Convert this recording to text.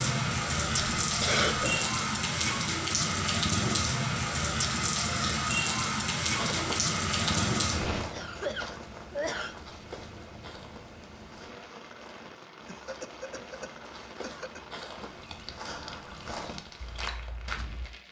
(no speech)